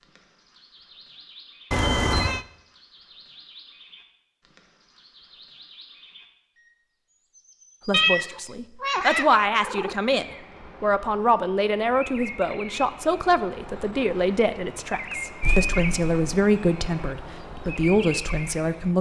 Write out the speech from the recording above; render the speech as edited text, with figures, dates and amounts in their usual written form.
Less boisterously. That's why I asked you to come in. Whereupon Robin laid an arrow to his bow and shot so cleverly that the deer lay dead in its tracks. This twin sailor was very good-tempered, but the oldest twin sailor can look